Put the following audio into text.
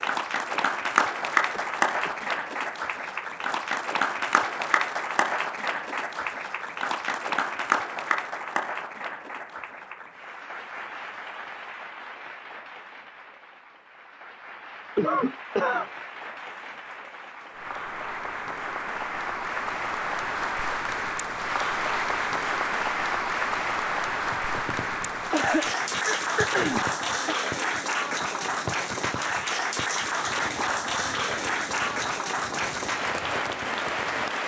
(no speech)